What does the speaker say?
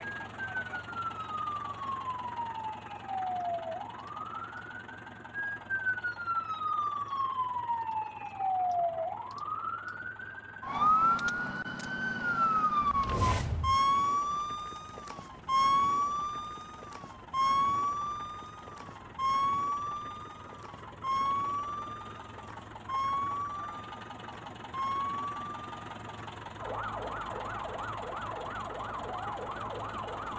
(no speech)